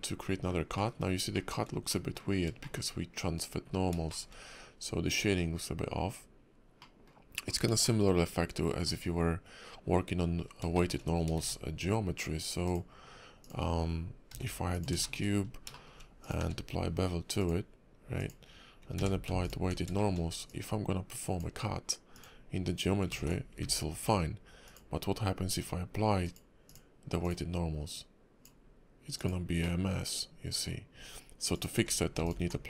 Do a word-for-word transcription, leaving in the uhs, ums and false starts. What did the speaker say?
to create another cut. Now you see the cut looks a bit weird because we transferred normals, so the shading looks a bit off. It's kind of similar effect to as if you were working on a weighted normals uh, geometry. So um, if I had this cube and apply bevel to it, right, and then apply the weighted normals, if I'm gonna perform a cut in the geometry, it's still fine. But what happens if I apply the weighted normals? It's gonna be a mess, you see. So to fix that, I would need to